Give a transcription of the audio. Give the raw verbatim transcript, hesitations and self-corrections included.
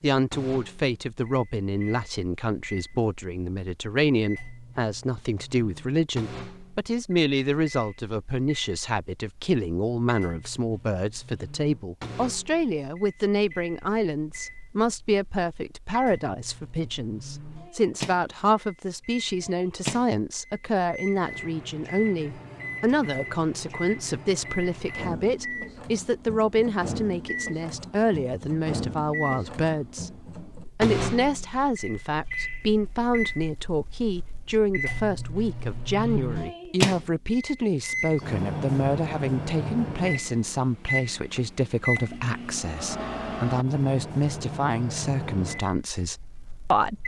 The untoward fate of the robin in Latin countries bordering the Mediterranean has nothing to do with religion, but is merely the result of a pernicious habit of killing all manner of small birds for the table. Australia, with the neighbouring islands, must be a perfect paradise for pigeons, since about half of the species known to science occur in that region only. Another consequence of this prolific habit is that the robin has to make its nest earlier than most of our wild birds. And its nest has, in fact, been found near Torquay during the first week of January. You have repeatedly spoken of the murder having taken place in some place which is difficult of access and under most mystifying circumstances. God.